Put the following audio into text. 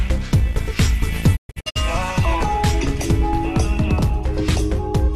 (no speech)